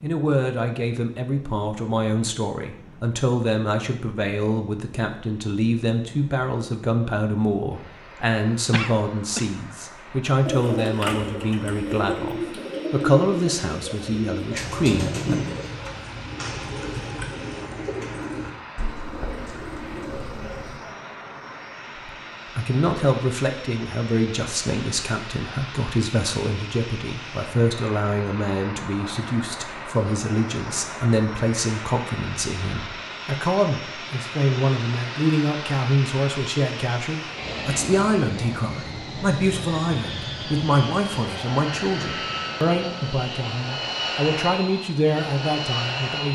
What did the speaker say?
In a word, I gave them every part of my own story, and told them I should prevail with the captain to leave them 2 barrels of gunpowder more, and some garden seeds, which I told them I would have been very glad of. The colour of this house was a yellowish cream. I cannot help reflecting how very justly this captain had got his vessel into jeopardy by first allowing a man to be seduced from his allegiance and then placing confidence in him. "I call him," exclaimed one of the men, leading up Calhoun's horse which he had captured. "That's the island," he cried. "My beautiful island, with my wife on it and my children." "All right," replied Calhoun. "I will try to meet you there at that time with